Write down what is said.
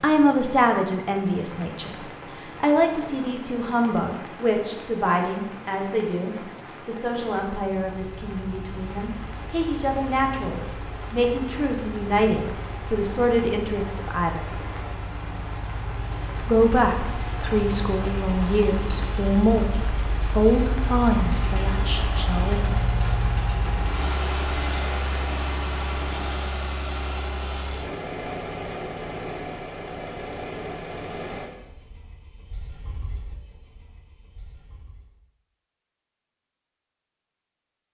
I am of a savage and envious nature. I like to see these two humbugs, which, dividing, as they do, the social empire of this kingdom between them, hate each other naturally, making truce and uniting for the sordid interests of either. Go back 80 long years or more, old time the latch shall open.